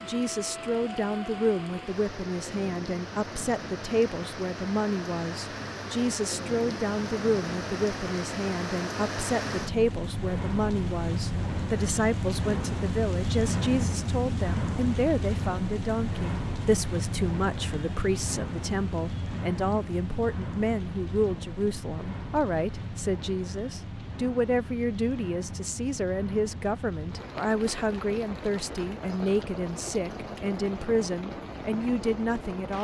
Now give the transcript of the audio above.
Jesus strode down the room with the whip in his hand and upset the tables where the money was. Jesus strode down the room with the whip in his hand and upset the tables where the money was. The disciples went to the village as Jesus told them, and there they found a donkey. This was too much for the priests of the temple and all the important men who ruled Jerusalem. "All right," said Jesus. "Do whatever your duty is to Caesar and his government. I was hungry and thirsty and naked and sick and in prison, and you did nothing at all.